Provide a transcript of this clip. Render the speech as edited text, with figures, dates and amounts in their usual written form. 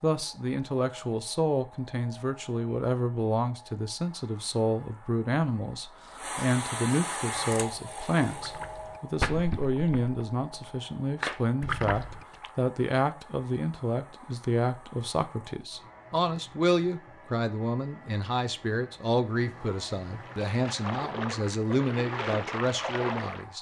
Thus, the intellectual soul contains virtually whatever belongs to the sensitive soul of brute animals and to the nutritive souls of plants. But this link or union does not sufficiently explain the fact that the act of the intellect is the act of Socrates. "Honest, will you?" cried the woman, in high spirits, all grief put aside, the handsome mountains as illuminated by terrestrial bodies.